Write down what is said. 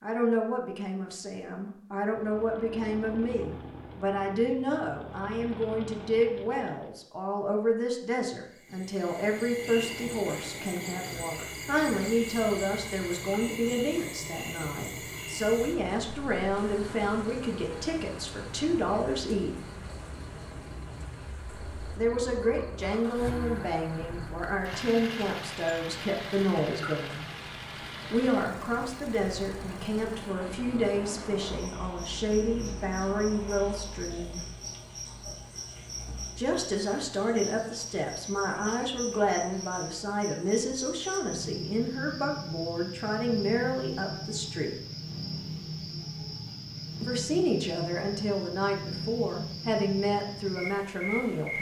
I don't know what became of Sam. I don't know what became of me. But I do know I am going to dig wells all over this desert until every thirsty horse can have water. Finally, he told us there was going to be a dance that night. So we asked around and found we could get tickets for $2 each. There was a great jangling and banging where our tin camp stoves kept the noise going. We are across the desert and camped for a few days fishing on a shady, bowery little stream. Just as I started up the steps, my eyes were gladdened by the sight of Mrs. O'Shaughnessy in her buckboard trotting merrily up the street. We'd never seen each other until the night before, having met through a matrimonial